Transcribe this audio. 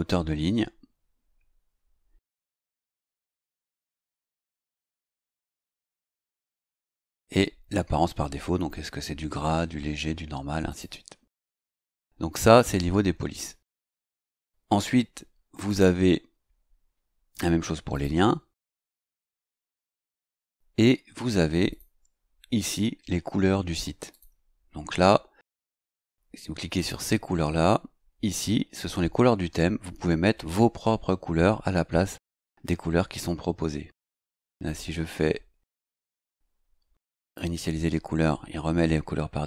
hauteur de ligne. Et l'apparence par défaut, donc est-ce que c'est du gras, du léger, du normal, ainsi de suite. Donc ça, c'est le niveau des polices. Ensuite, vous avez la même chose pour les liens. Et vous avez ici les couleurs du site. Donc là, si vous cliquez sur ces couleurs-là, ici, ce sont les couleurs du thème. Vous pouvez mettre vos propres couleurs à la place des couleurs qui sont proposées. Là, si je fais réinitialiser les couleurs, il remet les couleurs par